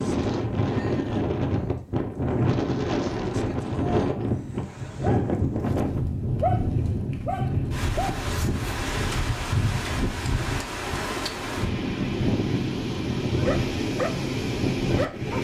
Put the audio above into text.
(no speech)